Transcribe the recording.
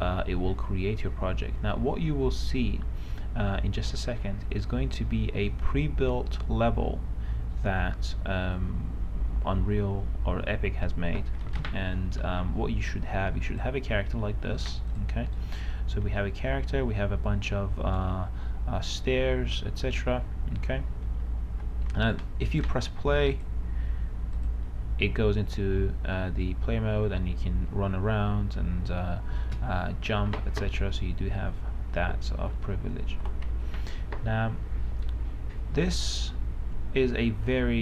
it will create your project. Now what you will see in just a second is going to be a pre-built level that Unreal or Epic has made, and what you should have a character like this. Okay, so we have a character, we have a bunch of stairs, etc. Okay, and if you press play, it goes into the play mode, and you can run around and jump, etc. So you do have that sort of privilege. Now this is a very